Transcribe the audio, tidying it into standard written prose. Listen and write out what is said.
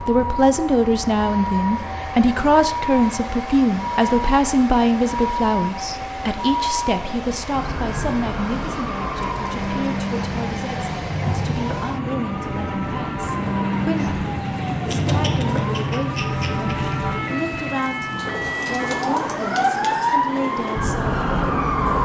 There were pleasant odors now and then, and he crossed currents of perfume as though passing by invisible flowers. At each step he was stopped by some magnificent object which appeared to retard his exit, as to be unwilling to let him pass. Quinlan, staggering a little way from the door, looked around him, while the door closed and lay dead silent.